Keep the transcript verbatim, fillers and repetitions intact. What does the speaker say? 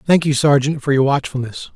Thank you, Sergeant, for your watchfulness.